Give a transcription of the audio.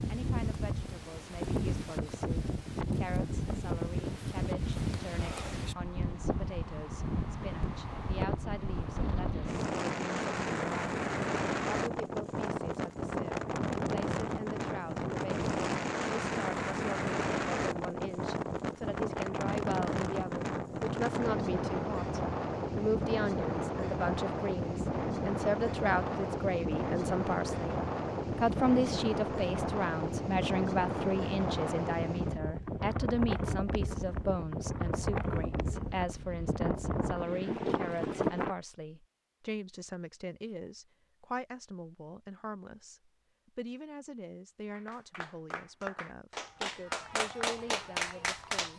Any kind of vegetables may be used for this soup. Carrots, celery, cabbage, turnips, onions, potatoes, spinach, the outside leaves of lettuce. Other people feces at the sieve, place it in the trout in the baking pan. This trout must not be bigger than 1 inch, so that it can dry well in the oven, which must not be too hot. Remove the onions and a bunch of greens, and serve the trout with its gravy and some parsley. Cut from this sheet of paste rounds, measuring about 3 inches in diameter. Add to the meat some pieces of bones and soup greens, as for instance celery, carrots, and parsley. James to some extent is quite estimable and harmless, but even as it is, they are not to be wholly unspoken of. Usually leave them with the skin.